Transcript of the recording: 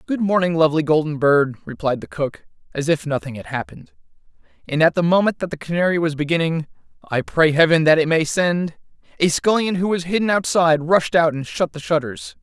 "Good morning, lovely golden bird," replied the cook, as if nothing had happened. "And at the moment that the canary was beginning, 'I pray heaven that it may send,' a scullion who was hidden outside rushed out and shut the shutters.